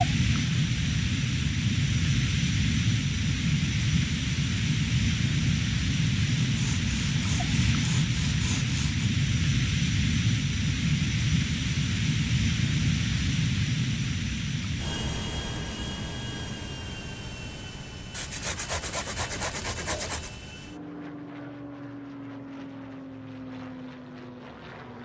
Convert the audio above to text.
(no speech)